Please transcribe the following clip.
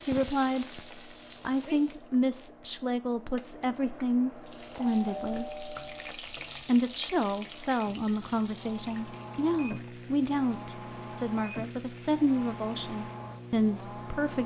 he replied. I think Miss Schlegel puts everything splendidly. And a chill fell on the conversation. No, we don't, said Margaret with a sudden revulsion. Perfect